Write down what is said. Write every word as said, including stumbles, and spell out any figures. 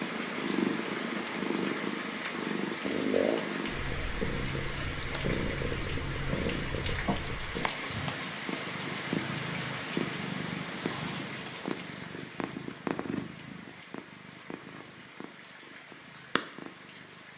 (no speech)